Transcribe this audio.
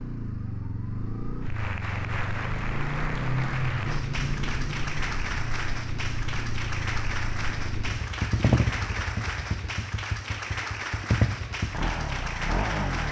(no speech)